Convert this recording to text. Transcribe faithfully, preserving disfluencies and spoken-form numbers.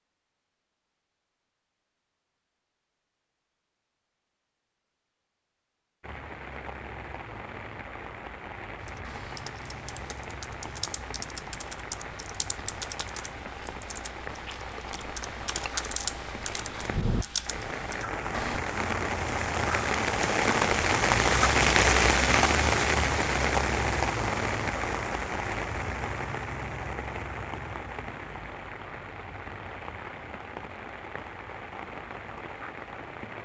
(no speech)